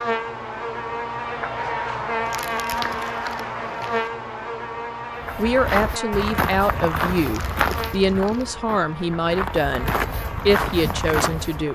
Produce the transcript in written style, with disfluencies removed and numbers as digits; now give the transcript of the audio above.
We are apt to leave out of view the enormous harm he might have done if he had chosen to do